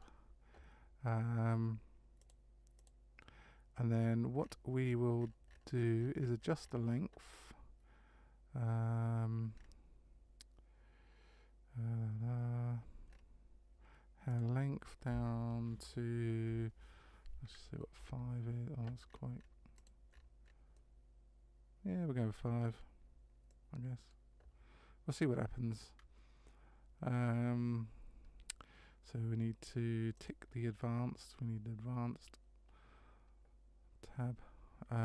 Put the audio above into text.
And then what we will do is adjust the length. Hair length down to, let's see what 5 is. Oh, that's quite, yeah, we'll go with 5, I guess. We'll see what happens. So we need to tick the advanced. We need the advanced tab.